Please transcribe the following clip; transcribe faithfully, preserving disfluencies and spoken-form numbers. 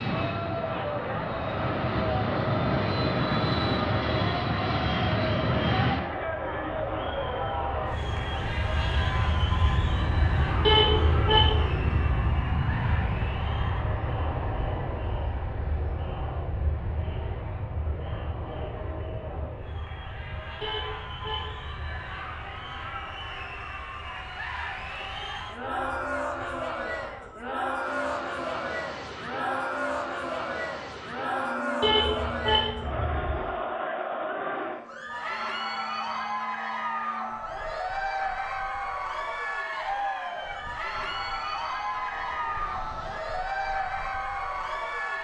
(no speech)